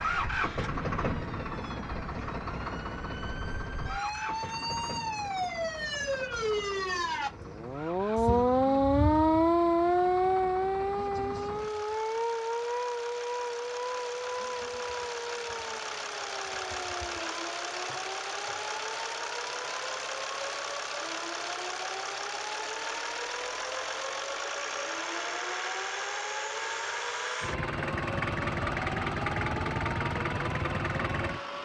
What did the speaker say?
(no speech)